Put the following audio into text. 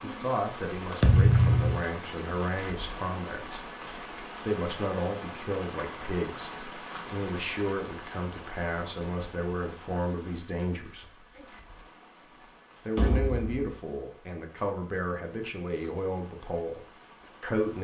He thought that he must break from the ranch and harangue his comrades. They must not all be killed like pigs, and he was sure it would come to pass unless they were informed of these dangers. They were new and beautiful, and the color bearer habitually oiled the pole. Coat and